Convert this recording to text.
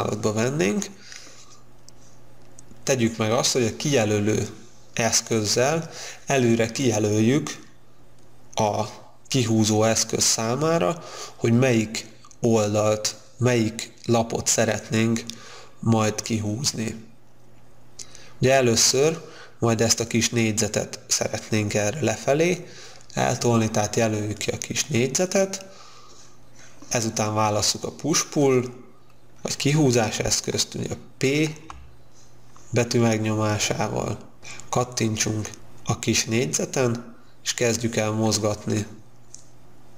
állapotba vennénk. Tegyük meg azt, hogy a kijelölő eszközzel előre kijelöljük a kihúzó eszköz számára, hogy melyik oldalt, melyik lapot szeretnénk majd kihúzni. Ugye először majd ezt a kis négyzetet szeretnénk erre lefelé eltolni, tehát jelöljük ki a kis négyzetet, ezután válasszuk a push-pull, vagy kihúzás eszközt, ugye a P betű megnyomásával kattintsunk a kis négyzeten, és kezdjük el mozgatni